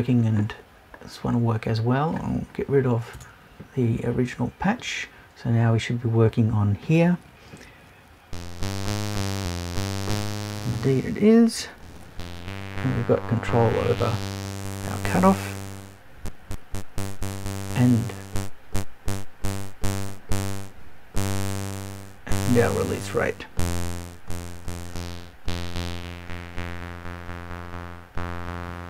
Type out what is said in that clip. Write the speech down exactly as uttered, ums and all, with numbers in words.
working, and this one will work as well. I'll get rid of the original patch. So now we should be working on here. Indeed it is. And we've got control over our cutoff. And, and our release rate.